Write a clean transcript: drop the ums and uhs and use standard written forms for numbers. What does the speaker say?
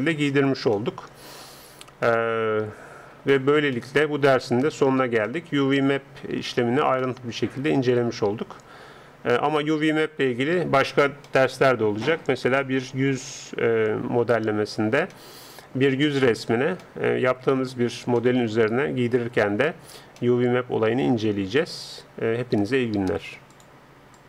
giydirmiş olduk. Ve böylelikle bu dersin de sonuna geldik. UV Map işlemini ayrıntılı bir şekilde incelemiş olduk. Ama UV Map ile ilgili başka dersler de olacak. Mesela bir yüz modellemesinde bir yüz resmine yaptığımız bir modelin üzerine giydirirken de UV Map olayını inceleyeceğiz. Hepinize iyi günler.